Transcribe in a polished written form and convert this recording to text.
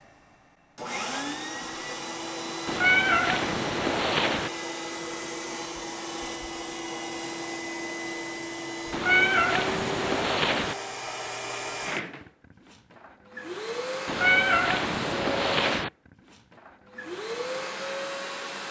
(no speech)